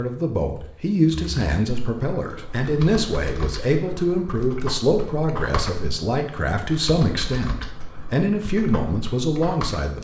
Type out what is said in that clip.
of the boat he used his hands as propellers, and in this way was able to improve the slow progress of his light craft to some extent, and in a few moments was alongside the